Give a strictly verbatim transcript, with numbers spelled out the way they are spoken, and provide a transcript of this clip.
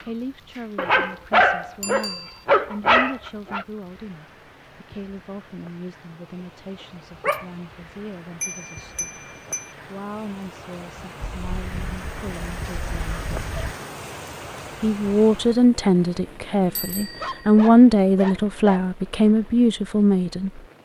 Caliph Chahriz and the princess were married, and when the children grew old enough, the Caliph often amused them with imitations of the Grand Vizier when he was asleep, while Mansur sat smiling and pulling his young. He watered and tended it carefully, and one day the little flower became a beautiful maiden.